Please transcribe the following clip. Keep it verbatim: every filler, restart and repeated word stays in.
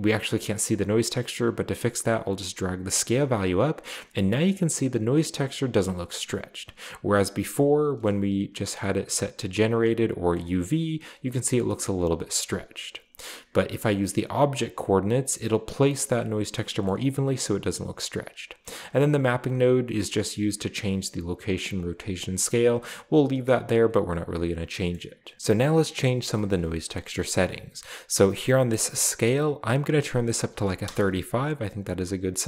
we actually can't see the noise texture, but to fix that, I'll just drag the scale value up, and now you can see the noise texture doesn't look stretched. Whereas before, when we just had it set to generated or U V, you can see it looks a little bit stretched. But if I use the object coordinates, it'll place that noise texture more evenly so it doesn't look stretched. And then the mapping node is just used to change the location, rotation, scale. We'll leave that there, but we're not really going to change it. So now let's change some of the noise texture settings. So here on this scale, I'm going to turn this up to like a thirty-five. I think that is a good size.